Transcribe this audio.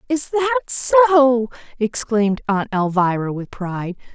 "Is that so?" exclaimed Aunt Elvira with pride.